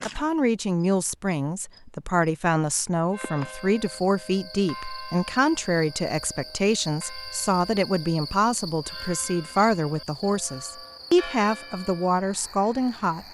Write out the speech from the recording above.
Upon reaching Mule Springs, the party found the snow from 3 to 4 feet deep, and contrary to expectations, saw that it would be impossible to proceed farther with the horses. Keep half of the water scalding hot